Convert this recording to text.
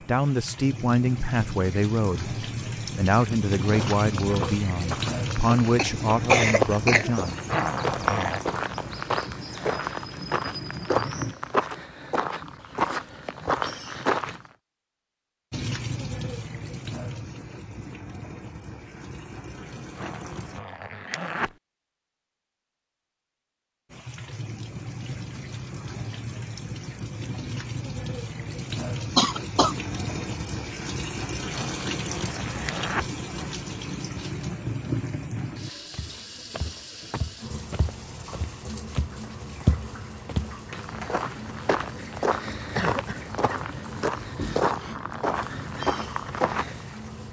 Down the steep winding pathway they rode, and out into the great wide world beyond, upon which Otto and Brother John.